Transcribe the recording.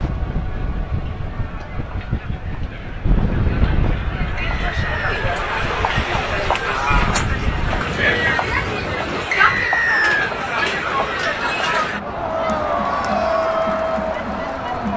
(no speech)